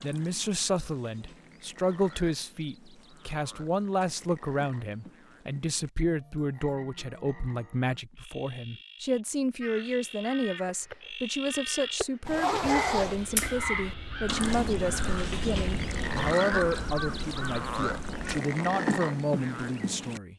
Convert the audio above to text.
Then Mr. Sutherland struggled to his feet, cast one last look around him, and disappeared through a door which had opened like magic before him. She had seen fewer years than any of us, but she was of such superb youthhood and simplicity that she mothered us from the beginning. However other people might feel, she did not for a moment believe the story.